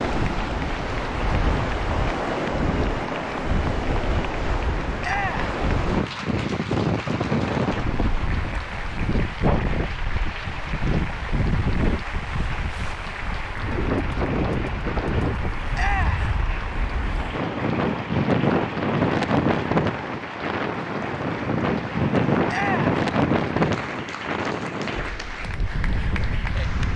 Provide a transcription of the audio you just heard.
(no speech)